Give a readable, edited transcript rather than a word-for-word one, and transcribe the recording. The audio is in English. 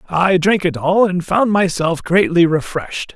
I drank it all and found myself greatly refreshed.